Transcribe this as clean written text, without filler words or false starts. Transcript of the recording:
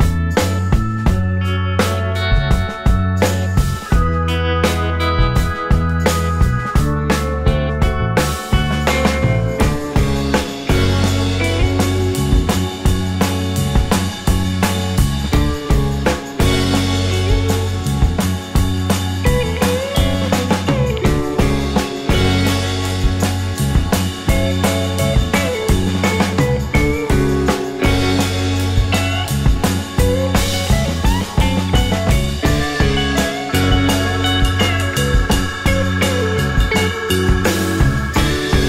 (no speech)